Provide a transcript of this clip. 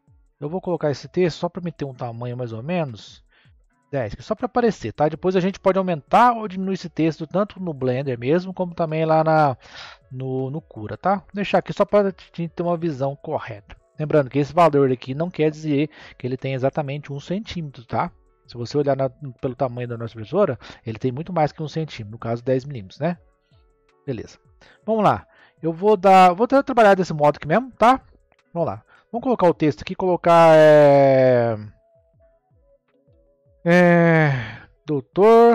Eu vou colocar esse texto só para me ter um tamanho mais ou menos 10, só para aparecer, tá? Depois a gente pode aumentar ou diminuir esse texto tanto no Blender mesmo, como também lá no Cura, tá? Vou deixar aqui só para a gente ter uma visão correta. Lembrando que esse valor aqui não quer dizer que ele tem exatamente 1 centímetro, tá? Se você olhar pelo tamanho da nossa impressora, ele tem muito mais que 1 centímetro, no caso 10 milímetros, né? Beleza. Vamos lá. Eu vou trabalhar desse modo aqui mesmo, tá? Vamos lá. Vamos colocar o texto aqui, colocar doutor